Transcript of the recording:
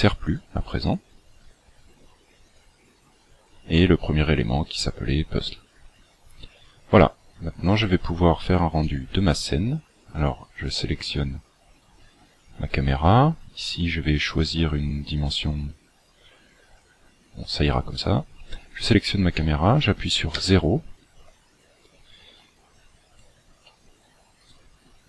sert plus à présent. Et le premier élément qui s'appelait puzzle. Voilà, maintenant je vais pouvoir faire un rendu de ma scène. Alors je sélectionne ma caméra, ici je vais choisir une dimension, bon ça ira comme ça. Je sélectionne ma caméra, j'appuie sur 0.